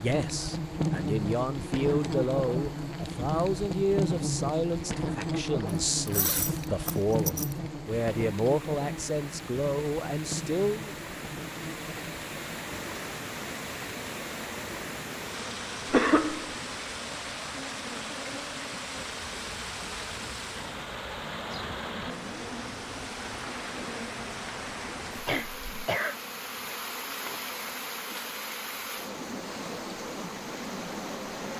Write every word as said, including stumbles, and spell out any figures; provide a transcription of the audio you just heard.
Yes, and in yon field below, a thousand years of silenced factions sleep, the Forum, where the immortal accents glow, and still